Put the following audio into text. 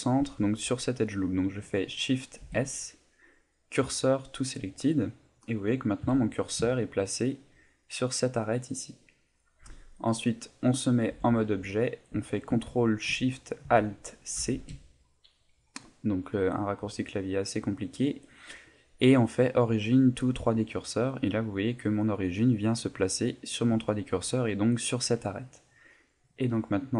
centre, donc sur cet edge loop. Donc je fais Shift S, cursor to selected, et vous voyez que maintenant mon curseur est placé sur cette arête ici. Ensuite, on se met en mode objet, on fait CTRL SHIFT ALT C, donc un raccourci clavier assez compliqué, et on fait Origin to 3D Cursor, et là vous voyez que mon origine vient se placer sur mon 3D Cursor et donc sur cette arête. Et donc maintenant,